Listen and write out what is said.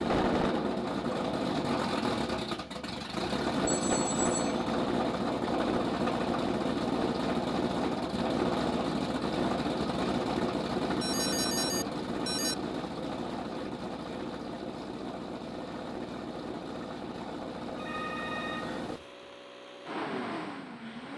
(no speech)